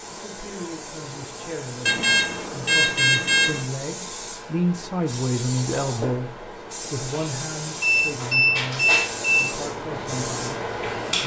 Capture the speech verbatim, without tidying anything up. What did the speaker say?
The female turns his chair and crossing his thin legs, leans sideways on his elbow, with one hand shading his eyes and hard pressed on his lips.